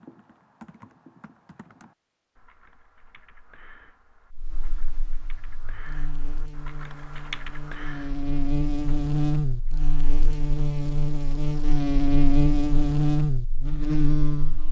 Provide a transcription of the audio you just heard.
(no speech)